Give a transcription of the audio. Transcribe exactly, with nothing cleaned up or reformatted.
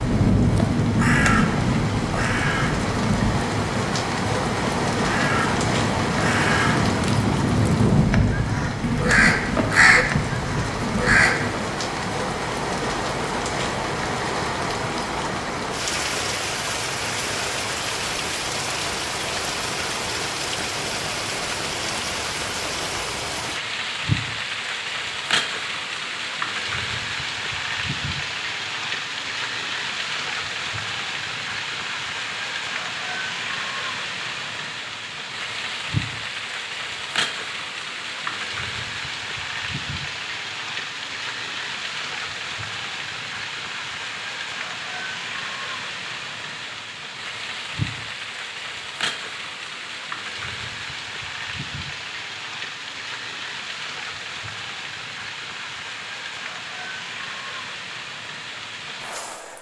(no speech)